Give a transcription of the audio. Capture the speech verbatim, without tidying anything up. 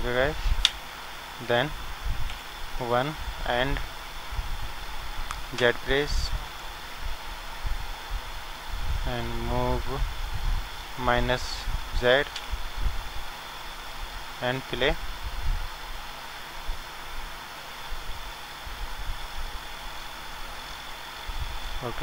Okay guys, then one and Z press and move minus Z and play. Okay.